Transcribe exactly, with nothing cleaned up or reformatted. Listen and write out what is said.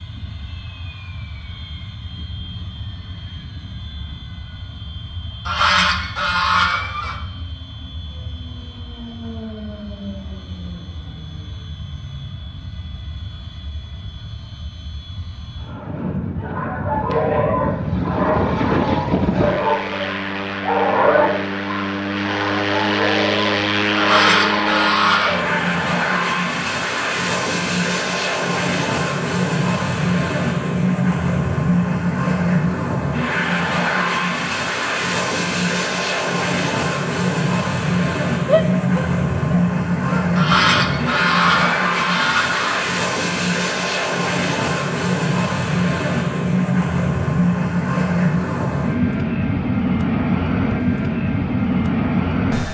(no speech)